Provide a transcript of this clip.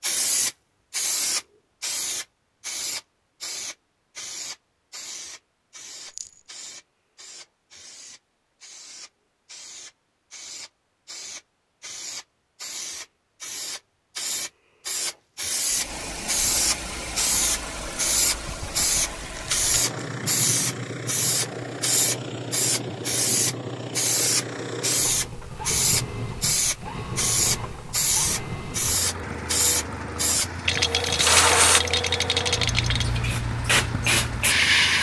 (no speech)